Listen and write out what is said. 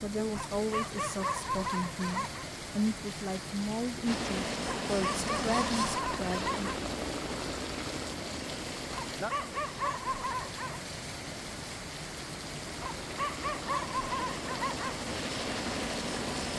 but there was always a soft spot in him, and it was like mold in fish, for it spread and spread.